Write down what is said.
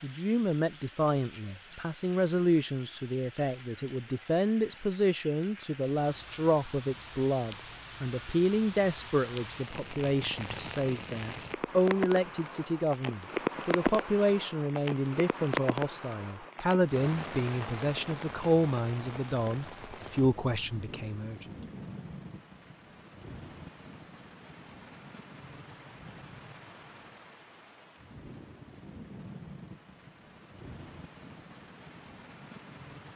The Duma met defiantly, passing resolutions to the effect that it would defend its position to the last drop of its blood, and appealing desperately to the population to save their own elected city government. But the population remained indifferent or hostile. Kaladin being in possession of the coal mines of the Don, the fuel question became urgent.